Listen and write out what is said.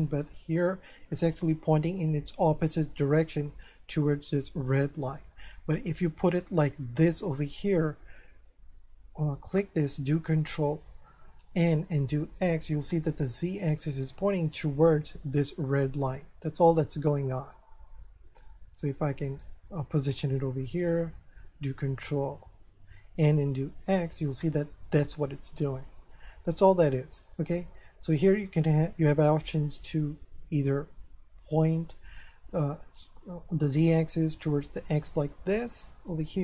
but here it's actually pointing in its opposite direction towards this red line. But if you put it like this over here, click this, do Control N and do X, you'll see that the Z-axis is pointing towards this red line. That's all that's going on. So if I can position it over here, do Control N and do X, you'll see that that's what it's doing. That's all that is. Okay, so here you can you have options to either point the Z-axis towards the X like this over here.